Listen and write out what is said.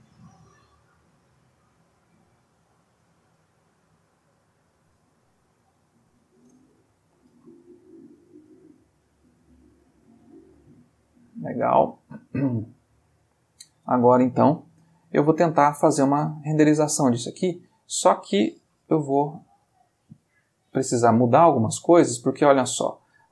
Legal. Agora então eu vou tentar fazer uma renderização disso aqui, só que eu vou precisar mudar algumas coisas, porque olha só,